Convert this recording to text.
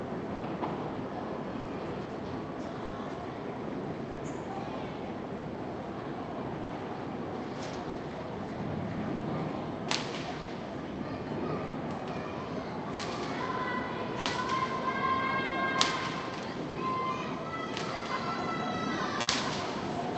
(no speech)